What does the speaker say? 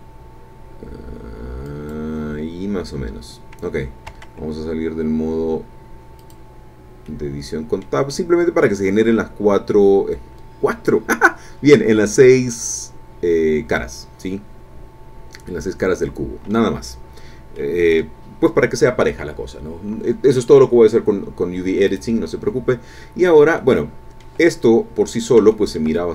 Y más o menos. Ok, vamos a salir del modo de edición con tab, simplemente para que se generen las 4 bien, en las 6 caras, ¿sí? En las 6 caras del cubo, nada más. Pues para que sea pareja la cosa, ¿no? Eso es todo lo que voy a hacer con UV Editing, no se preocupe. Y ahora, bueno, esto por sí solo pues se mira